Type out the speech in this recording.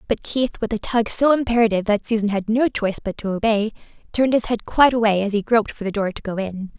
But Keith, with a tug so imperative that Susan had no choice but to obey, turned his head quite away as he groped for the door to go in.